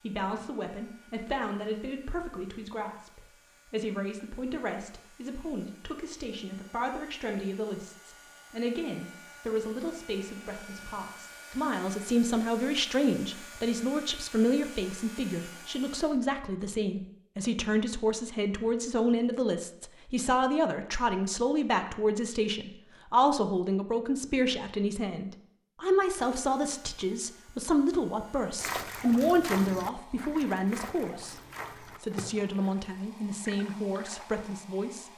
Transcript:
He balanced the weapon and found that it fitted perfectly to his grasp. As he raised the point to rest, his opponent took his station at the farther extremity of the lists, and again there was a little space of breathless pause. To Myles it seemed somehow very strange that his lordship's familiar face and figure should look so exactly the same. As he turned his horse's head towards his own end of the lists, he saw the other trotting slowly back towards his station, also holding a broken spear shaft in his hand. I myself saw the stitches with some little what burst, and warned him thereof before we ran this course, said the Sieur de la Montaigne in the same hoarse, breathless voice.